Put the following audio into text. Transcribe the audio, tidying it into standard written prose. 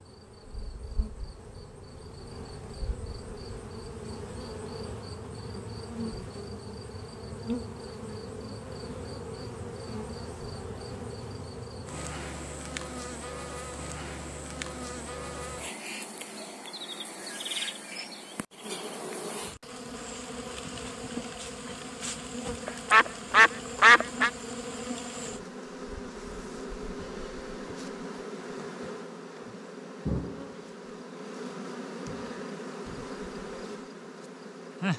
(no speech)